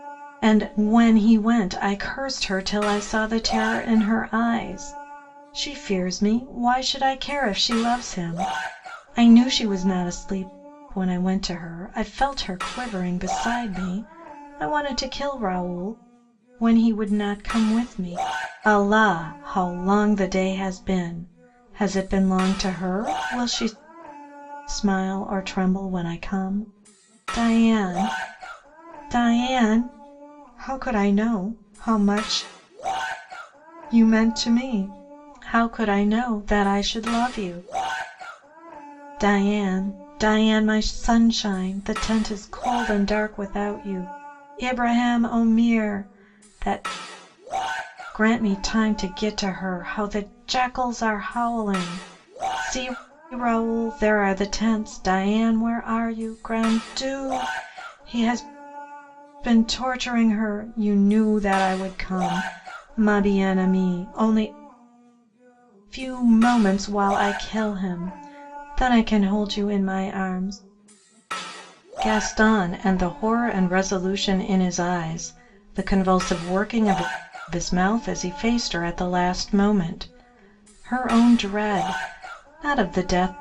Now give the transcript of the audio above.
And when he went I cursed her till I saw the terror in her eyes. She fears me. Why should I care if she loves him? I knew she was not asleep when I went to her. I felt her quivering beside me. I wanted to kill Raoul when he would not come with me. Allah, how long the day has been! Has it been long to her? Will she smile or tremble when I come? Diane, Diane, how could I know how much you meant to me? How could I know that I should love you? Diane, Diane, my sunshine, the tent is cold and dark without you. Ibraheim Omair, that grant me time to get to her. How the jackals are howling. See, Raoul, there are the tents. Diane, where are you? Grand Dieu, he has been torturing her. You knew that I would come, ma bien-aimée. Only few moments while I kill him. Then I can hold you in my arms. Gaston, and the horror and resolution in his eyes, the convulsive working of his mouth as he faced her at the last moment. Her own dread, not of the death